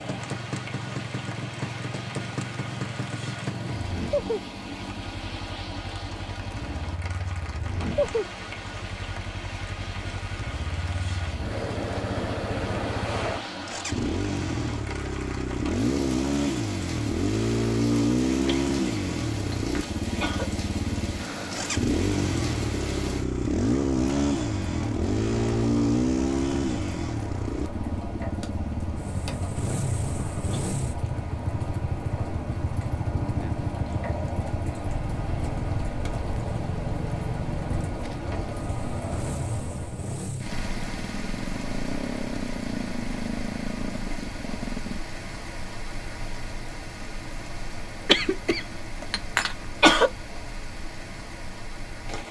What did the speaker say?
(no speech)